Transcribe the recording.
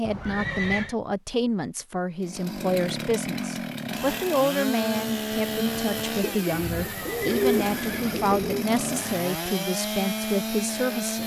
had not the mental attainments for his employer's business, but the older man kept in touch with the younger, even after he found it necessary to dispense with his services.